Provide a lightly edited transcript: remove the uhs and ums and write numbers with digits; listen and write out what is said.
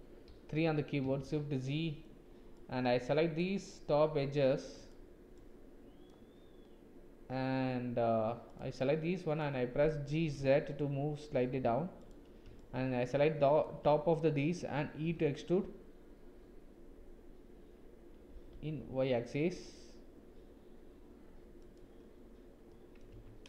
3 on the keyboard, Shift Z, and I select these top edges, and I select this one and I press GZ to move slightly down, and I select the top of these and E to extrude in Y axis.